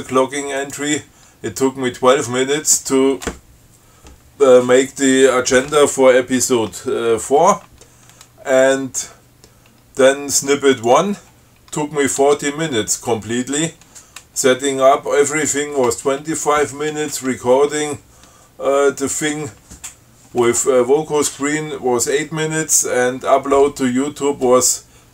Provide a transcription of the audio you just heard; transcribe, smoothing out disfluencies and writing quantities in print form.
logging entry. It took me 12 minutes to make the agenda for episode 4, and then snippet 1 took me 40 minutes completely. Setting up everything was 25 minutes, recording the thing with Voco screen was 8 minutes, and upload to YouTube was